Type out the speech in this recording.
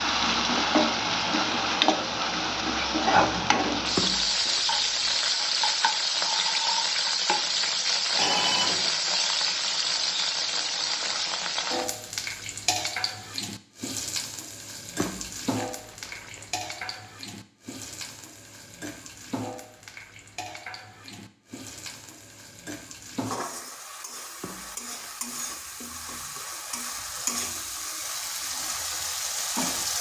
(no speech)